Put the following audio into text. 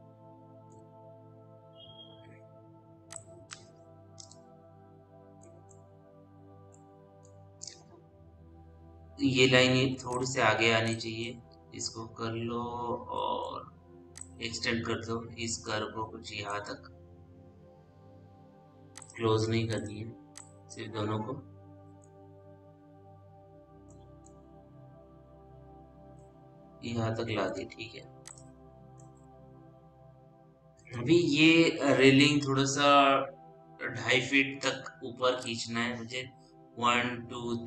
ये लाइन थोड़ी से आगे आनी चाहिए, इसको कर लो और एक्सटेंड कर दो इस कर्व को कुछ यहाँ तक। क्लोज नहीं करनी है, सिर्फ दोनों को। यहाँ तक ला दी, ठीक है। अभी ये रेलिंग थोड़ा सा 2.5 फीट तक ऊपर खींचना है मुझे। 1 2